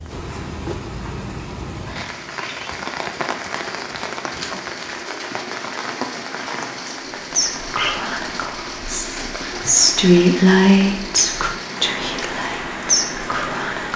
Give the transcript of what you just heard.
Streetlight Chronicles.